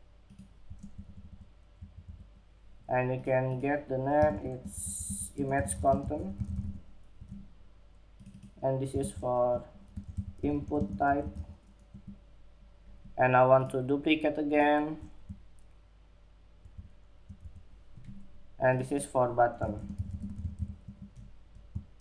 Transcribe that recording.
and you can get the net, it's image content, and this is for input type. And I want to duplicate again, and this is for button.